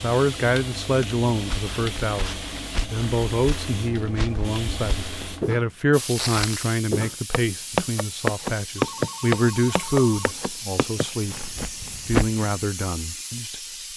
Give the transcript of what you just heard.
Bowers guided the sledge alone for the first hour. Then both Oates and he remained alongside him. They had a fearful time trying to make the pace between the soft patches. We reduced food, also sleep, feeling rather done.